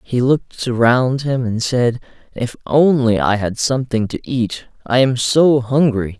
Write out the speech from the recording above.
He looked around him and said, "If only I had something to eat. I am so hungry."